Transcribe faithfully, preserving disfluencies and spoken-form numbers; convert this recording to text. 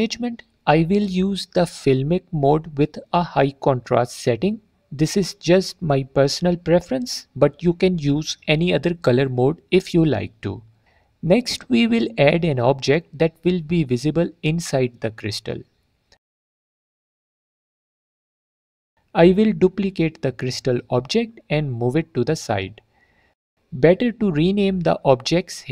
management, I will use the filmic mode with a high contrast setting. This is just my personal preference, but you can use any other color mode if you like to. Next, we will add an object that will be visible inside the crystal. I will duplicate the crystal object and move it to the side. Better to rename the objects